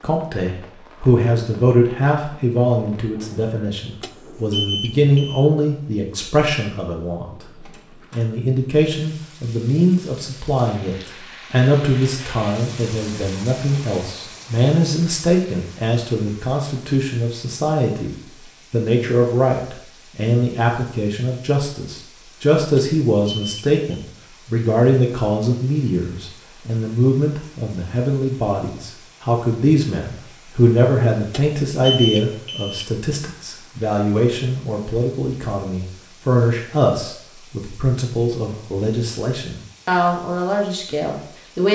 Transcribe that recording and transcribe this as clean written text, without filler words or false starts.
Comte, who has devoted half a volume to its definition, was in the beginning only the expression of a want, and the indication of the means of supplying it, and up to this time it has been nothing else. Man is mistaken as to the constitution of society, the nature of right, and the application of justice, just as he was mistaken regarding the cause of meteors, and the movement of the heavenly bodies. How could these men, who never had the faintest idea of statistics, valuation, or political economy, furnish us with principles of legislation? On a larger scale, the way